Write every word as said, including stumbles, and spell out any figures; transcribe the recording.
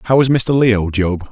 How is Mister Leo, Job?